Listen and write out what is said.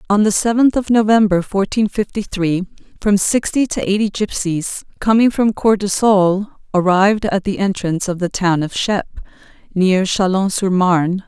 On the 7th of November 1453, from 60 to 80 gypsies, coming from Cour de Sol, arrived at the entrance of the town of Cheppes, near Chalon-sur-Marne,